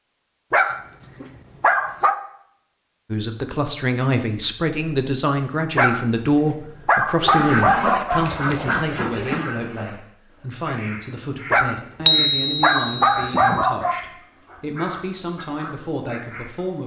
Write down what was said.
Of the clustering ivy, spreading the design gradually from the door, across the room, past the little table where the envelope lay, and finally to the foot of the bed. The enemy's line to be untouched. It must be some time before they could perform